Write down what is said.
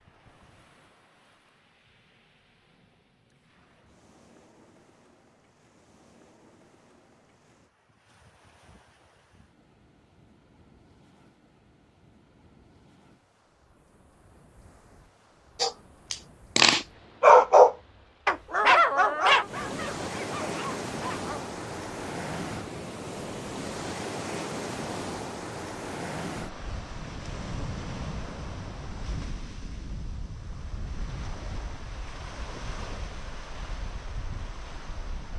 (no speech)